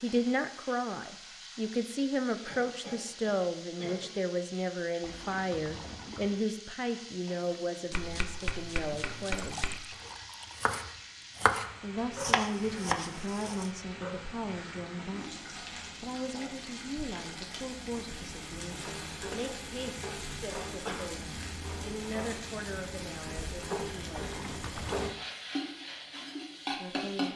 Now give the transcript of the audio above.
He did not cry. You could see him approach the stove, in which there was never any fire, and whose pipe, you know, was of mastic and yellow clay. Thus did I originally deprive myself of the power of drawing back, but I was able to realize the full force of the situation. Make haste, said Quicksilver. In another quarter of an hour,